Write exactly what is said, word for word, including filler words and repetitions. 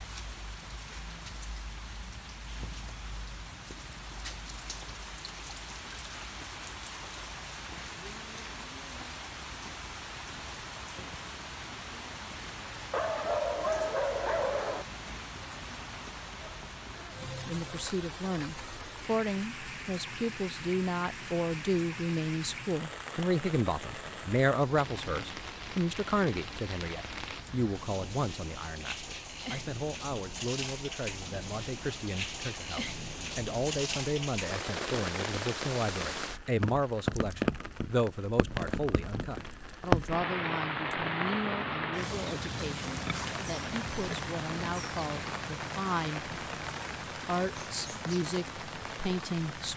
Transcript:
In the pursuit of learning. According, his pupils do not or do remain in school. Henry Higginbotham, mayor of Raffleshurst, and Mister Carnegie, said Henrietta. You will call at once on the Ironmaster. I spent whole hours gloating over the treasures of that Monte Cristian treasure house. And all day Sunday and Monday I spent poring over the books in the library. A marvelous collection, though for the most part wholly uncut. I'll draw the line between menial and liberal education, that he puts what I now call the fine arts, music, painting,